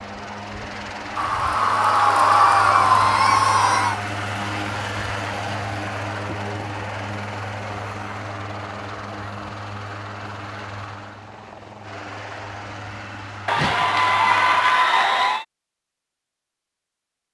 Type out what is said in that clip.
(no speech)